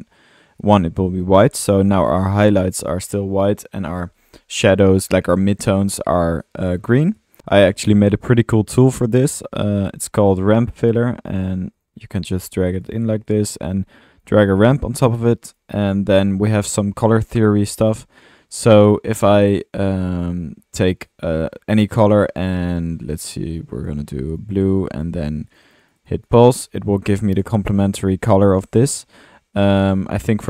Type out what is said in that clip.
one it will be white. So now our highlights are still white and our shadows, like our midtones, are green. I actually made a pretty cool tool for this. It's called Ramp Filler, and you can just drag it in like this and drag a ramp on top of it. And then we have some color theory stuff. So if I take any color and let's see, we're gonna do blue and then hit pulse, it will give me the complementary color of this. I think